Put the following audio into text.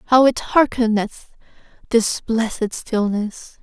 how it hearkeneth, this blessed stillness.